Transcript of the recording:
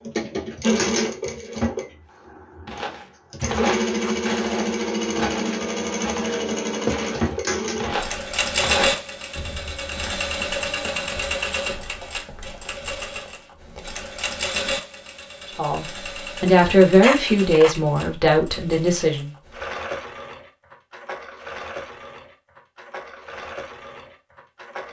All. And after a very few days more of doubt and indecision,